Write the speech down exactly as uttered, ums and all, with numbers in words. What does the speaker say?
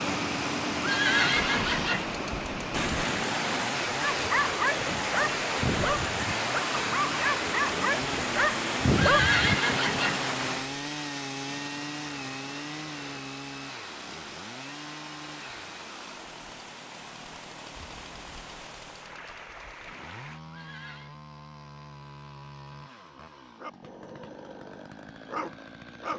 Ruff, ruff, ruff.